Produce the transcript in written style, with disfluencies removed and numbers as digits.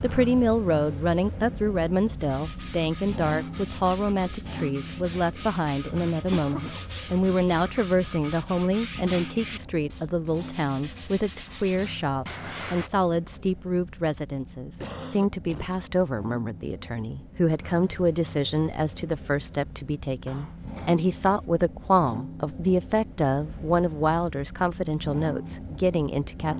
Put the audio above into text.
The pretty mill road running up through Redmondstill, dank and dark with tall romantic trees, was left behind in another moment, and we were now traversing the homely and antique streets of the little town, with its queer shops and solid steep-roofed residences. "Thing to be passed over," murmured the attorney, who had come to a decision as to the first step to be taken, and he thought with a qualm of the effect of one of Wylder's confidential notes getting into Captain